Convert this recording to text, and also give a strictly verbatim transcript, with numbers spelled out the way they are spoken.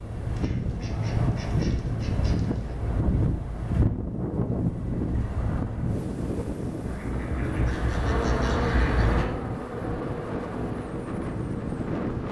(no speech)